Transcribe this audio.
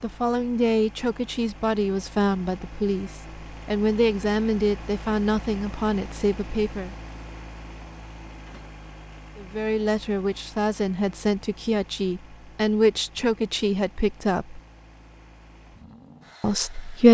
The following day Chokichi's body was found by the police, and when they examined it they found nothing upon it save a paper, the very letter which Sazen had sent to Kihachi, and which Chokichi had picked up.